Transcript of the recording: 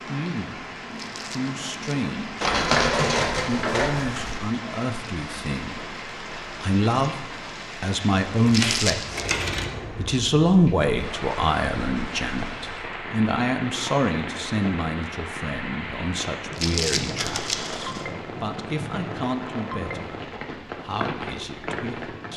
You strange, you almost unearthly thing, I love as my own flesh. It is a long way to Ireland, Janet, and I am sorry to send my little friend on such weary travels. But if I can't do better, how is it to be?